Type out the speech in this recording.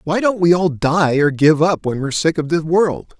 Why don't we all die or give up when we're sick of this world?